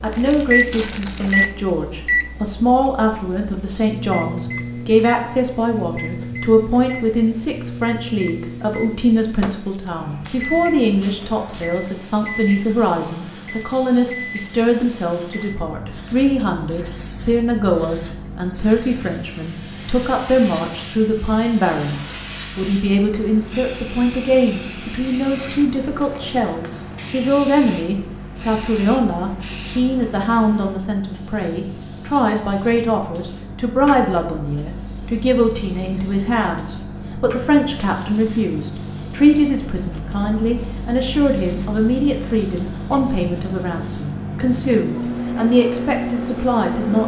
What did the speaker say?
At no great distance from Lake George, a small affluent of the St. John's gave access by water to a point within 6 French leagues of Outina's principal town. Before the English topsails had sunk beneath the horizon, the colonists bestirred themselves to depart. 300 Tsir-na-Goas and 30 Frenchmen took up their march through the pine barrens. Would he be able to insert the point again between those 2 difficult shelves? His old enemy, Satouriona, keen as a hound on the scent of prey, tried by great offers to bribe Laudonnière to give Outina into his hands, but the French captain refused, treated his prisoner kindly, and assured him of immediate freedom on payment of a ransom. Consumed, and the expected supplies had not